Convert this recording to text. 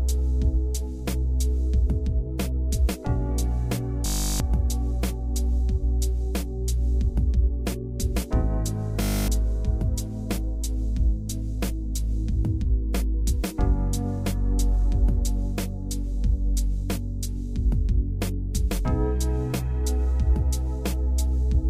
(no speech)